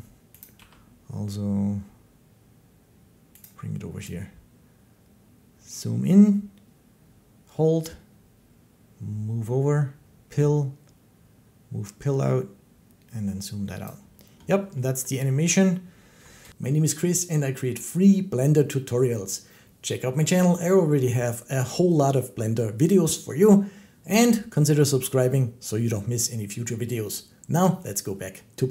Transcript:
Also bring it over here. Zoom in, hold, move over, pill, move pill out, and then zoom that out. Yep, that's the animation. My name is Chris and I create free Blender tutorials. Check out my channel, I already have a whole lot of Blender videos for you, and consider subscribing so you don't miss any future videos. Now let's go back to